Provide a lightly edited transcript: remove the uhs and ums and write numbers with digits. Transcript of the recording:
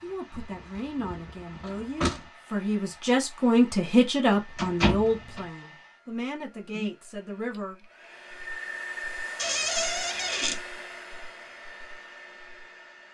You won't put that rein on again, will you? For he was just going to hitch it up on the old plan. The man at the gate said the river